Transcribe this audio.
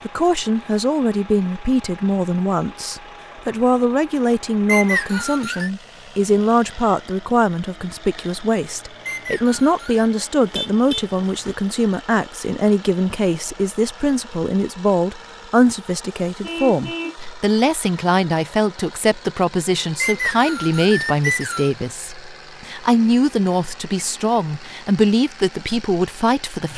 The caution has already been repeated more than once, that while the regulating norm of consumption is in large part the requirement of conspicuous waste, it must not be understood that the motive on which the consumer acts in any given case is this principle in its bald, unsophisticated form. The less inclined I felt to accept the proposition so kindly made by Mrs. Davis. I knew the North to be strong and believed that the people would fight for the